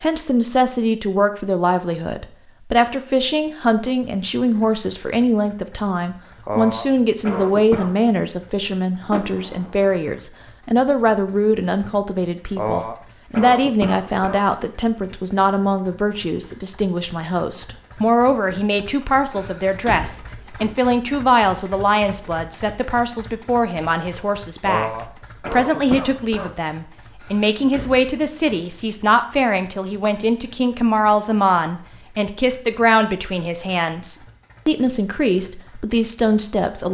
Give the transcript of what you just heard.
hence the necessity to work for their livelihood. But after fishing, hunting, and shoeing horses for any length of time, one soon gets into the ways and manners of fishermen, hunters, and farriers, and other rather rude and uncultivated people. And that evening I found out that temperance was not among the virtues that distinguished my host. Moreover, he made 2 parcels of their dress, and filling 2 vials with the lion's blood, set the parcels before him on his horse's back. Presently he took leave of them, and making his way to the city, ceased not faring till he went in to King Kamar al-Zaman, and kissed the ground between his hands. The steepness increased, but these stone steps